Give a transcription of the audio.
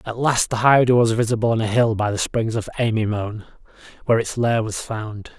At last the hideout was visible on a hill by the springs of Amymone, where its lair was found.